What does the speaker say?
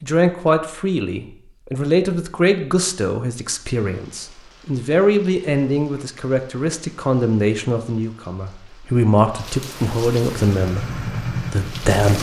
He drank quite freely and related with great gusto his experience, invariably ending with his characteristic condemnation of the newcomer. He remarked the tipped holding of the member. "The damned